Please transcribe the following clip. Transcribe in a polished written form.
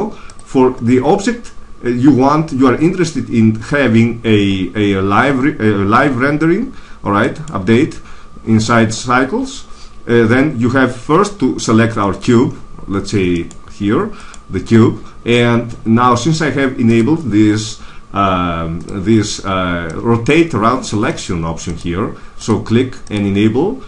for the object you are interested in having a live rendering, all right, update inside cycles. Then you have first to select our cube, let's say here the cube, and now since I have enabled this rotate around selection option here, so click and enable